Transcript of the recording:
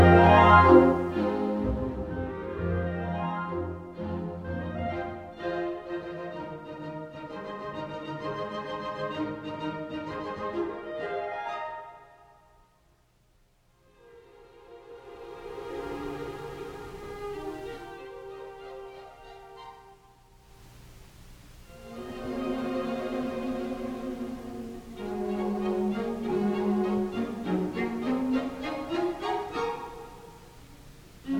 (no speech)